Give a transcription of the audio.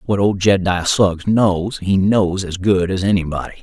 What old Jedediah Suggs knows, he knows as good as anybody.